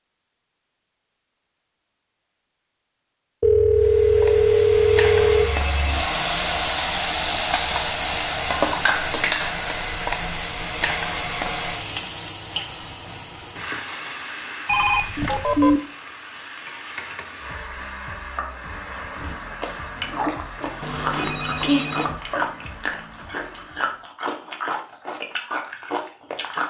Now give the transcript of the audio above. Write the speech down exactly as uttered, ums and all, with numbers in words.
Oke.